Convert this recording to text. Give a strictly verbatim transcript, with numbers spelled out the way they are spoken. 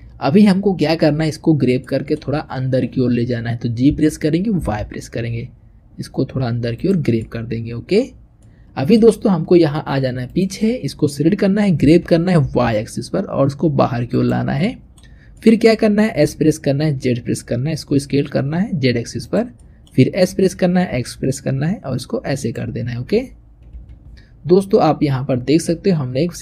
अभी हमको क्या करना है, इसको ग्रैब करके थोड़ा अंदर की ओर ले जाना है। तो जी प्रेस करेंगे, वाई प्रेस करेंगे, इसको थोड़ा अंदर की ओर ग्रैब कर देंगे। ओके, अभी दोस्तों हमको यहाँ आ जाना है पीछे, इसको सिलेक्ट करना है, ग्रैब करना है वाई एक्सिस पर और इसको बाहर की ओर लाना है। फिर क्या करना है, एस प्रेस करना है, जेड प्रेस करना है, इसको स्केल करना है जेड एक्सिस पर, फिर एस प्रेस करना है, एक्स प्रेस करना है और इसको ऐसे कर देना है। ओके दोस्तों, आप यहाँ पर देख सकते हो हमने एक